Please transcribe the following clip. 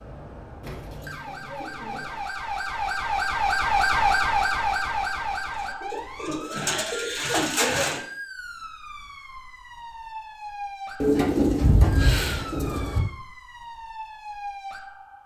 (no speech)